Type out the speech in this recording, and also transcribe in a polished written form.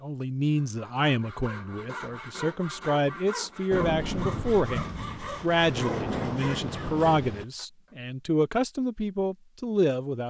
only means that I am acquainted with are to circumscribe its sphere of action beforehand, gradually to diminish its prerogatives, and to accustom the people to live without